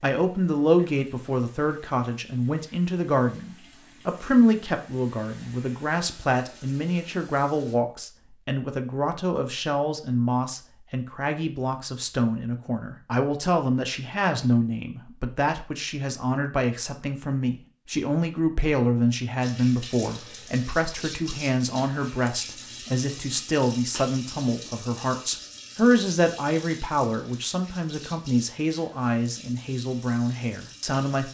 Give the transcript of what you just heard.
I opened the low gate before the third cottage and went into the garden, a primly kept little garden, with a grass plat and miniature gravel walks, and with a grotto of shells and moss and craggy blocks of stone in a corner. I will tell them that she has no name but that which she has honored by accepting from me. She only grew paler than she had been before, and pressed her two hands on her breast as if to still the sudden tumult of her heart. Hers is that ivory pallor which sometimes accompanies hazel eyes and hazel brown hair. The sound of my